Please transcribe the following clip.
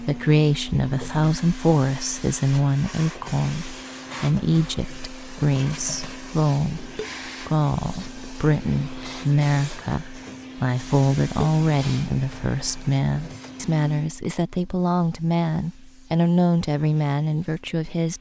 The creation of 1,000 forests is in one acorn, and Egypt, Greece, Rome, Gaul, Britain, America lie folded already in the first man. What matters is that they belong to man, and are known to every man in virtue of his